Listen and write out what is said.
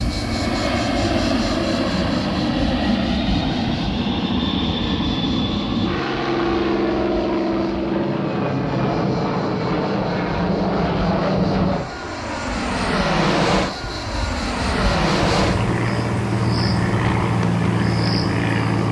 (no speech)